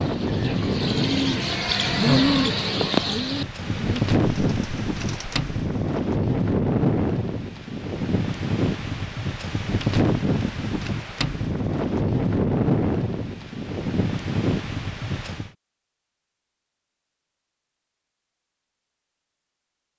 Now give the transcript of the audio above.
(no speech)